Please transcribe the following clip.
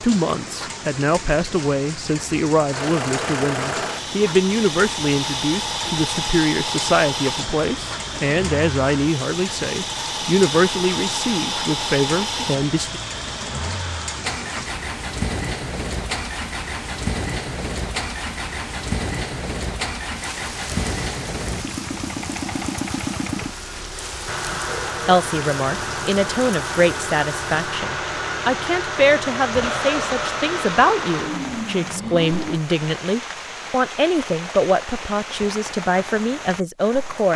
2 months had now passed away since the arrival of Mr. Winters. He had been universally introduced to the superior society of the place, and, as I need hardly say, universally received with favor and dispute. Elsie remarked, in a tone of great satisfaction. "I can't bear to have them say such things about you," she exclaimed indignantly. "Want anything but what Papa chooses to buy for me of his own accord.